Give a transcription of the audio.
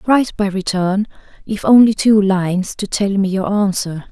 Write by return, if only 2 lines to tell me your answer.